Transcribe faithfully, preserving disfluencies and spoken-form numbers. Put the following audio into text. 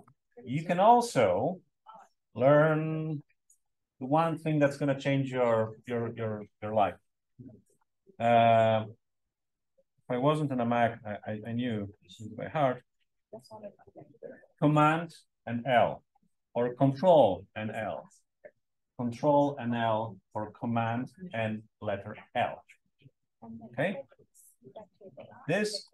you can also learn the one thing that's going to change your your your your life. Uh, if I wasn't on a Mac, I, I knew this is by heart. Command and L, or Control and L. Control and L, or Command and letter L. Okay. This